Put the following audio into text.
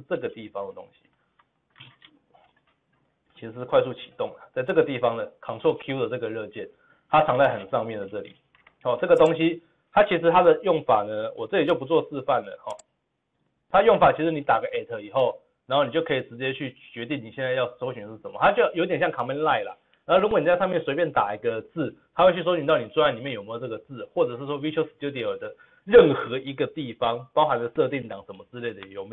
这个地方的东西，其实是快速启动，在这个地方的 Ctrl Q 的这个热键，它藏在很上面的这里。这个东西它其实它的用法呢，我这里就不做示范了它用法其实你打个 at 以后，然后你就可以直接去决定你现在要搜寻是什么，它就有点像 command line 啦。然后如果你在上面随便打一个字，它会去搜寻到你专案里面有没有这个字，或者是说 Visual Studio 的任何一个地方包含了设定档什么之类的有没有。